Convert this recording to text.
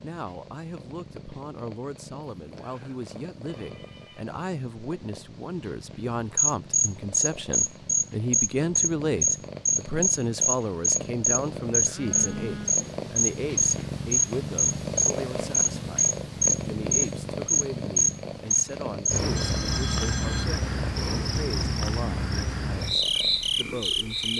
Now I have looked upon our Lord Solomon while he was yet living, and I have witnessed wonders beyond compt in conception. And he began to relate. The prince and his followers came down from their seats and ate, and the apes ate with them until they were satisfied. Then the apes took away the meat and set on fruits which they partook, and praised Allah the Highest. The boat into